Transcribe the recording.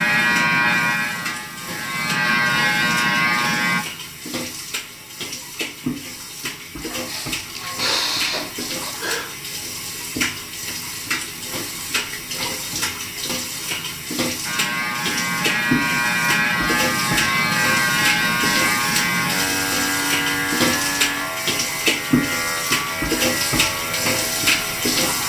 (no speech)